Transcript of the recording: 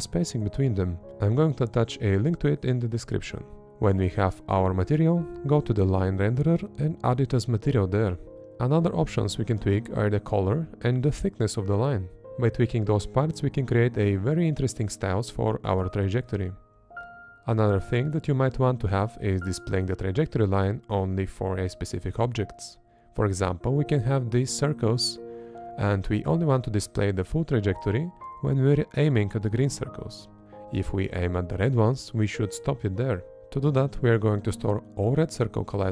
spacing between them. I'm going to attach a link to it in the description. When we have our material, go to the line renderer and add it as material there. Another options we can tweak are the color and the thickness of the line. By tweaking those parts, we can create a very interesting styles for our trajectory. Another thing that you might want to have is displaying the trajectory line only for a specific objects. For example, we can have these circles, and we only want to display the full trajectory when we're aiming at the green circles. If we aim at the red ones, we should stop it there. To do that, we are going to store all red circle colliders